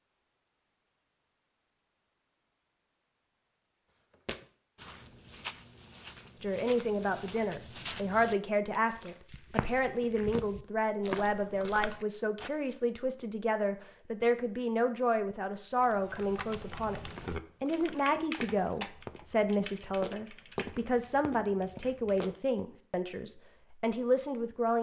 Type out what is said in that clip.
Anything about the dinner. They hardly cared to ask it. Apparently, the mingled thread in the web of their life was so curiously twisted together that there could be no joy without a sorrow coming close upon it. And isn't Maggie to go? Said Mrs. Tulliver. Because somebody must take away the things, ventures. And he listened with growing